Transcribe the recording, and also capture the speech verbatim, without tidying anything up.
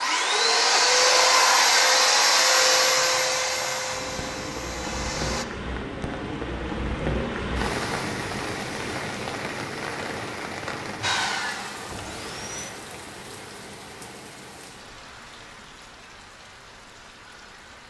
(no speech)